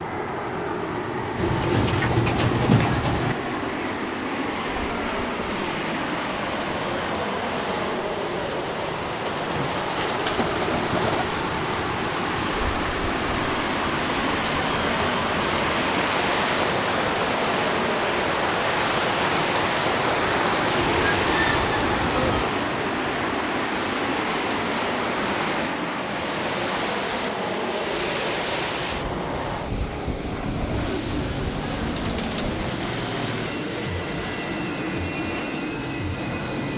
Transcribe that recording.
(no speech)